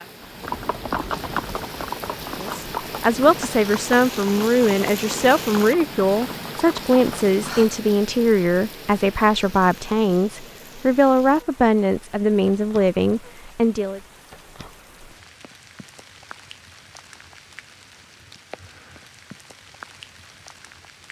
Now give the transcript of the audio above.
as well to save your son from ruin as yourself from ridicule. Such glimpses into the interior, as a passerby obtains, reveal a rough abundance of the means of living and diligence.